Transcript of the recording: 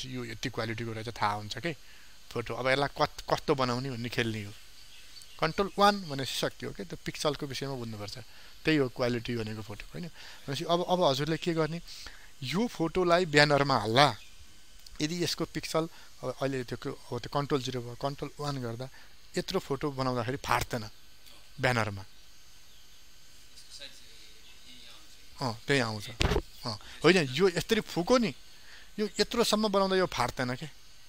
यो यति क्वालिटीको रहेछ थाहा हुन्छ के फोटो अब यसलाई कस्तो बनाउने भन्ने खेल्ने हो कन्ट्रोल 1 भनेपछि सक्यो के त्यो पिक्सलको विषयमा बुझ्नुपर्छ त्यही हो क्वालिटी भनेको फोटो हैन भनेपछि अब हजुरले के गर्ने यो फोटोलाई ब्यानरमा हाल्ला यदि यसको पिक्सल अब अहिले त्यो हो त्यो कन्ट्रोल 0 भयो कन्ट्रोल 1 गर्दा यत्रो फोटो बनाउँदाखेरि फाट्दैन ब्यानरमा त्यही आउँछ होइन यो यसरी फुको नि यो यत्रोसम्म बनाउँदा यो फाट्दैन के